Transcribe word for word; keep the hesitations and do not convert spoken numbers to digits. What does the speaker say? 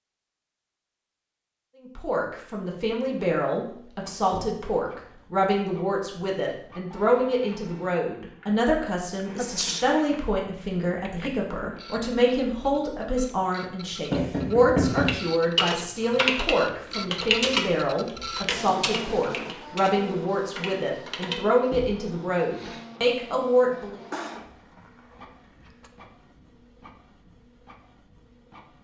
Pork from the family barrel of salted pork, rubbing the warts with it, and throwing it into the road. Another custom is to steadily point a finger at the hiccuper, or to make him hold up his arm and shake it. Warts are cured by stealing pork from the family barrel of salted pork, rubbing the warts with it, and throwing it into the road. Make a wart bleed.